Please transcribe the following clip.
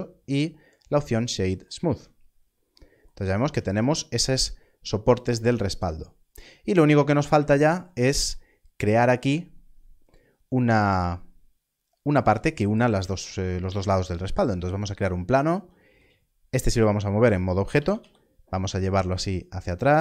y la opción Shade Smooth. Entonces ya vemos que tenemos esos soportes del respaldo. Y lo único que nos falta ya es crear aquí una parte que una los dos lados del respaldo. Entonces vamos a crear un plano. Este sí lo vamos a mover en modo objeto. Vamos a llevarlo así hacia atrás.